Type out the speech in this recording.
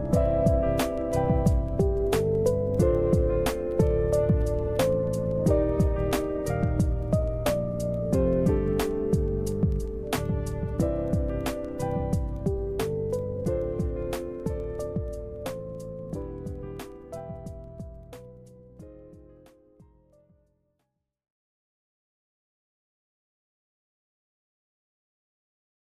(no speech)